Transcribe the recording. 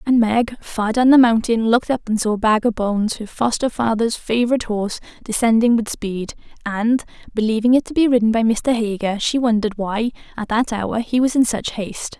And Meg, far down the mountain, looked up and saw Bag o' Bones, her foster father's favourite horse, descending with speed, and, believing it to be ridden by Mr. Hager, she wondered why, at that hour, he was in such haste.